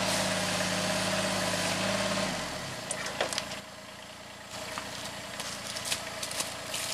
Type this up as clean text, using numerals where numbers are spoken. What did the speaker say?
(no speech)